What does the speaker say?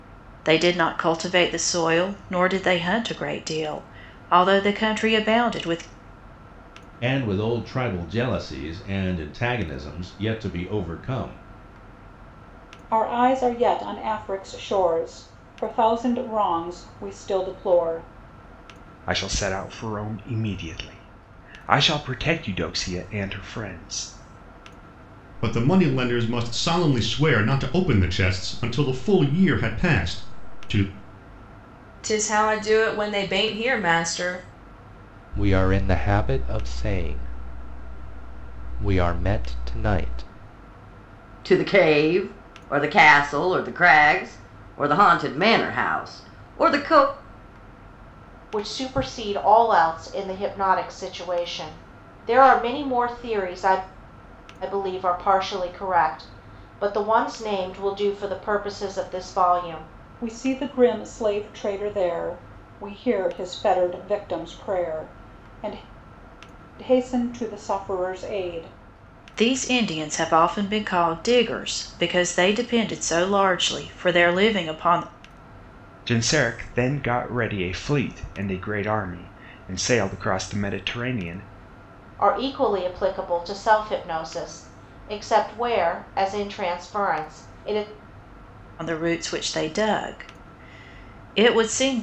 They did not cultivate the soil, nor did they hunt a great deal, although the country abounded with old tribal jealousies and antagonisms yet to be overcome. Our eyes are yet on Afric's shores, for 1,000 wrongs we still deplore. I shall set out for Rome immediately. I shall protect Eudoxia and her friends. But the moneylenders must solemnly swear not to open the chests until the full year had passed. 'Tis how I do it when they bain't here, master. We are in the habit of saying, we are met tonight. To the cave, or the castle, or the crags, or the haunted manor house, or the which supersede all else in the hypnotic situation. There are many more theories I believe are partially correct, but the ones named will do for the purposes of this volume. We see the grim slave trader there, we hear his fettered victim's prayer, and hasten to the sufferer's aid. These Indians have often been called diggers because they depended so largely for their living upon. Genseric then got ready a fleet and a great army, and sailed across the Mediterranean. Are equally applicable to self-hypnosis, except where, as in transference, it is on the roots which they dug. It would seem